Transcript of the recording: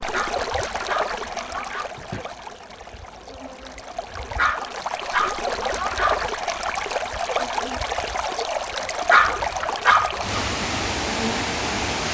(no speech)